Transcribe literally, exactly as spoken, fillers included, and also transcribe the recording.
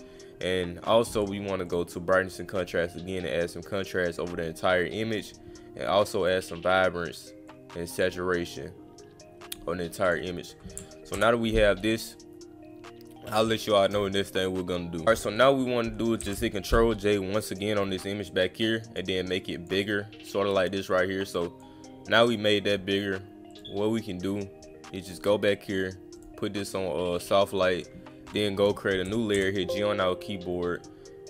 And also we want to go to brightness and contrast again and add some contrast over the entire image, and also add some vibrance and saturation on the entire image. So now that we have this, I'll let you all know the next thing we're gonna do. All right, so now we want to do is just hit Control J once again on this image back here, and then make it bigger, sort of like this right here. So now we made that bigger. What we can do is just go back here, put this on uh, soft light, then go create a new layer, hit G on our keyboard,